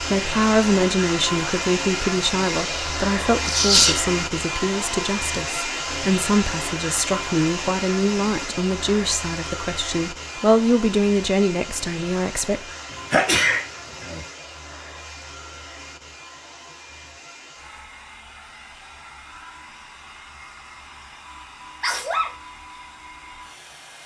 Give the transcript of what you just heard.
My power of imagination could make me pity Shylock, but I felt the force of some of his appeals to justice, and some passages struck me in quite a new light on the Jewish side of the question. Well, you'll be doing the journey next, Tony, I expect.